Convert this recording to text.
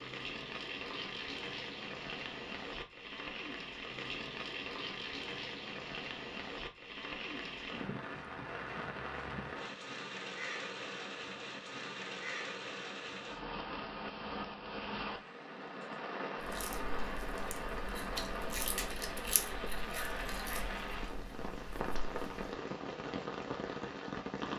(no speech)